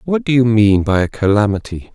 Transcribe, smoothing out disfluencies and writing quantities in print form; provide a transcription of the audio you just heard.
What do you mean by a calamity?